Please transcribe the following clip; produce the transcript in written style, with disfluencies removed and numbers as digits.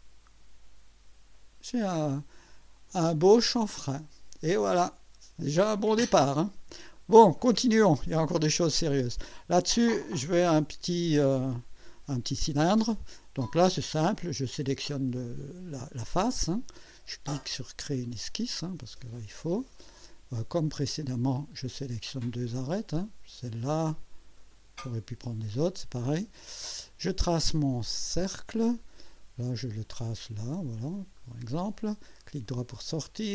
C'est un beau chanfrein. Et voilà, déjà un bon départ. Hein. Bon, continuons, il y a encore des choses sérieuses. Là-dessus, je vais un petit cylindre. Donc là, c'est simple, je sélectionne la face. Hein. Je clique sur créer une esquisse, hein, parce que là, il faut. Comme précédemment, je sélectionne 2 arêtes. Hein. Celle-là, j'aurais pu prendre les autres, c'est pareil. Je trace mon cercle. Là, je le trace là, voilà, par exemple. Clic droit pour sortir.